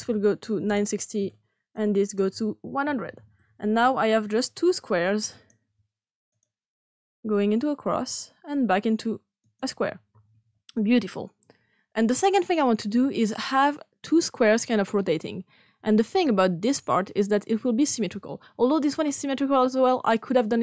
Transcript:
will go to 960 and this go to 100. And now I have just 2 squares going into a cross and back into a square. Beautiful. And the second thing I want to do is have 2 squares kind of rotating. And the thing about this part is that it will be symmetrical. Although this one is symmetrical as well, I could have done